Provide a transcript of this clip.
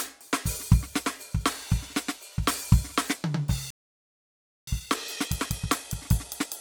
(no speech)